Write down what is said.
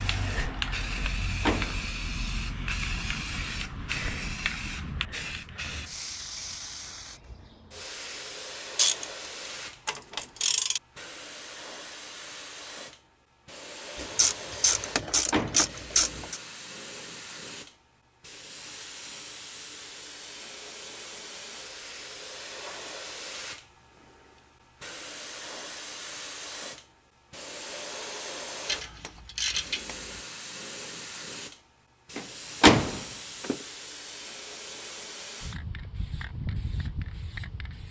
(no speech)